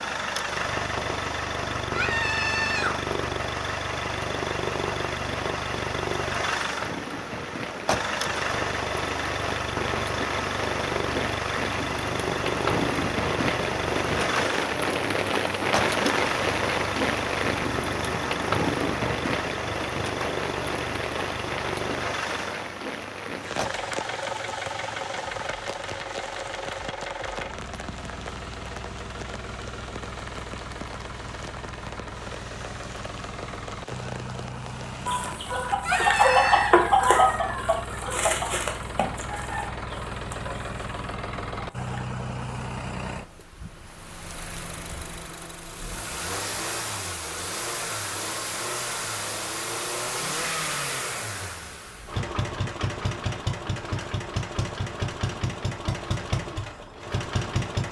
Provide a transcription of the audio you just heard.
(no speech)